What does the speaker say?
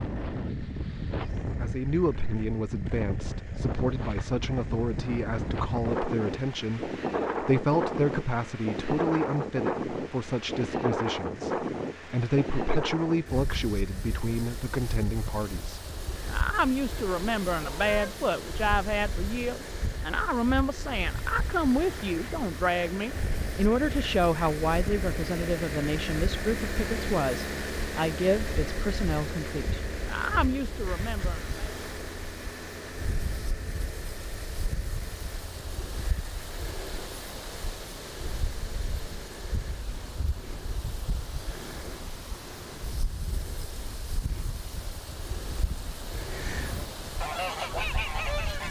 As a new opinion was advanced, supported by such an authority as to call up their attention, they felt their capacity totally unfitted for such disquisitions, and they perpetually fluctuated between the contending parties. I'm used to remembering a bad foot, which I've had for years, and I remember saying, "I come with you, don't drag me." In order to show how widely representative of the nation this group of pickets was, I give its personnel complete. I'm used to remembering.